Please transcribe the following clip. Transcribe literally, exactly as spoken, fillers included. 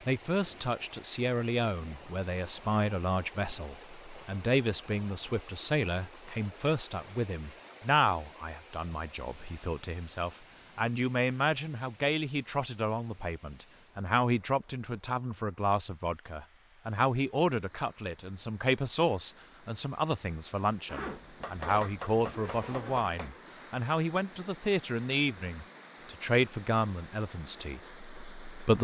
They first touched at Sierra Leone, where they espied a large vessel, and Davis, being the swifter sailor, came first up with him. "Now I have done my job," he thought to himself, and you may imagine how gaily he trotted along the pavement, and how he dropped into a tavern for a glass of vodka, and how he ordered a cutlet and some caper sauce and some other things for luncheon, and how he called for a bottle of wine, and how he went to the theatre in the evening to trade for gum and elephant's teeth.